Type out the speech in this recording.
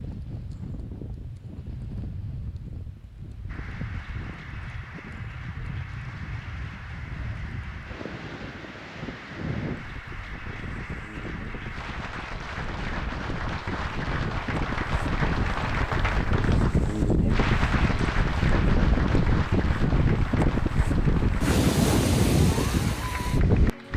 (no speech)